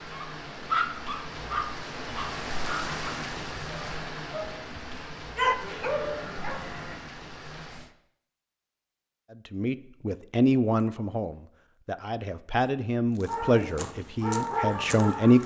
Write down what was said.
To meet with any one from home, that I'd have patted him with pleasure if he had shown any